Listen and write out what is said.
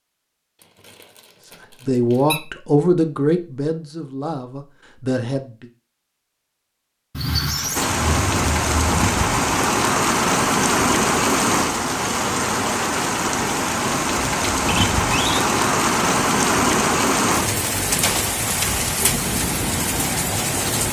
They walked over the great beds of lava that had been.